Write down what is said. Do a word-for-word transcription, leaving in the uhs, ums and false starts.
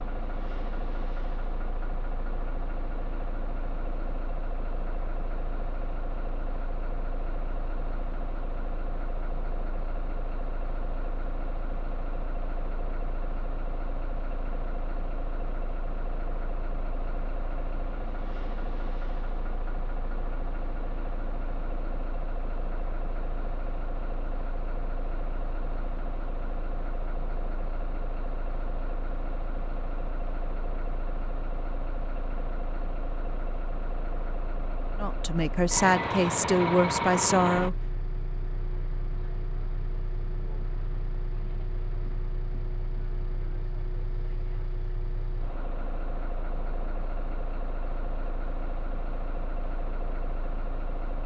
Not to make her sad case still worse by sorrow.